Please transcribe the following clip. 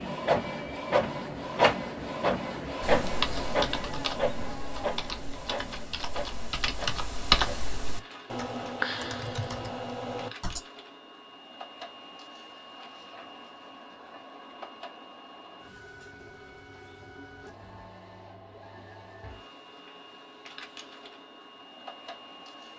(no speech)